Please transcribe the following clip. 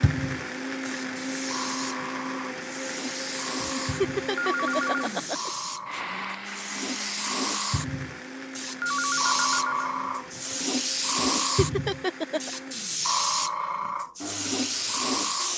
(no speech)